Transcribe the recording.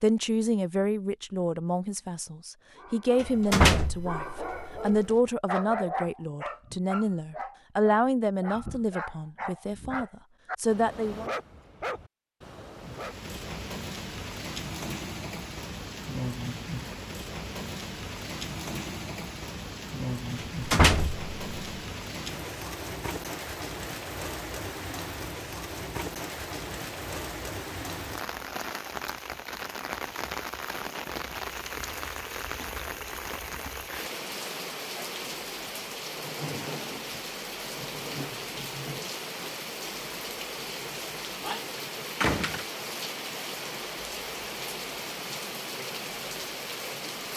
Then choosing a very rich lord among his vassals, he gave him Nenilla to wife, and the daughter of another great lord to Nenilo, allowing them enough to live upon with their father, so that they